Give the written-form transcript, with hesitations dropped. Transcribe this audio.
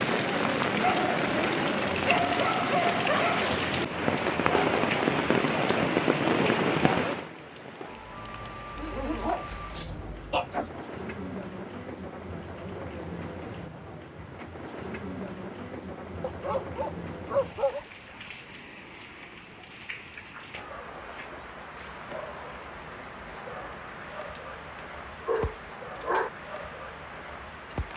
(no speech)